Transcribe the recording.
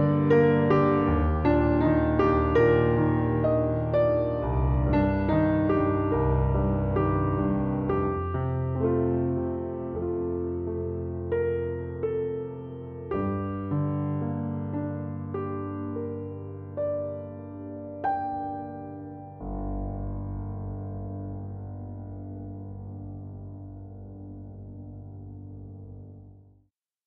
(no speech)